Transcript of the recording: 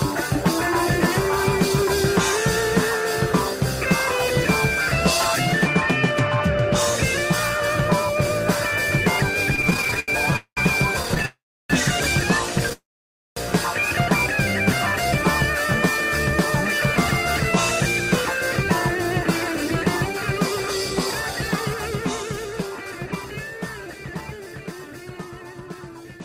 (no speech)